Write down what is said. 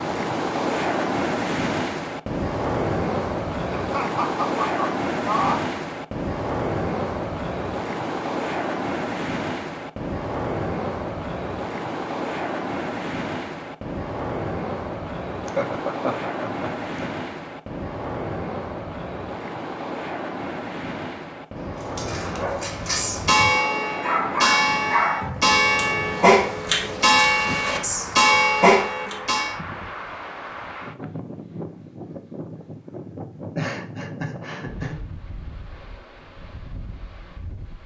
(no speech)